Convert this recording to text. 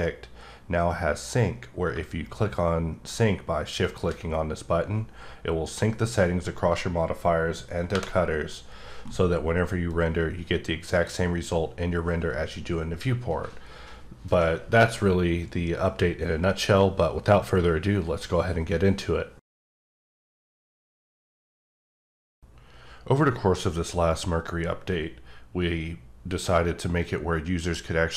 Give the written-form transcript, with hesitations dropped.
now has sync, where if you click on sync by shift clicking on this button, it will sync the settings across your modifiers and their cutters, so that whenever you render, you get the exact same result in your render as you do in the viewport. But that's really the update in a nutshell. But without further ado, let's go ahead and get into it. Over the course of this last Mercury update, we decided to make it where users could actually